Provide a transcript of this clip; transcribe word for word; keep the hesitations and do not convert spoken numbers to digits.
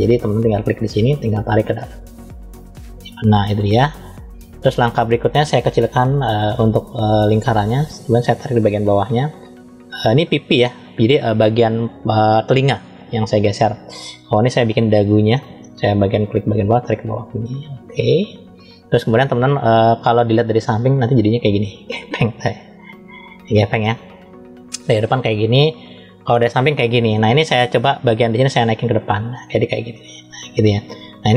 Jadi teman-teman tinggal klik di sini, tinggal tarik ke dalam. Nah, itu dia. Terus langkah berikutnya saya kecilkan uh, untuk uh, lingkarannya, kemudian saya tarik di bagian bawahnya. Uh, ini pipi ya, jadi uh, bagian uh, telinga yang saya geser. Kalau ini saya bikin dagunya, saya bagian klik bagian bawah, tarik ke bawah ini. Oke. Okay. Terus kemudian teman-teman uh, kalau dilihat dari samping nanti jadinya kayak gini, gepeng saya, gepeng ya. Dari depan kayak gini, kalau dari samping kayak gini. Nah ini saya coba bagian di sini saya naikin ke depan, jadi kayak gini, nah, gitu ya.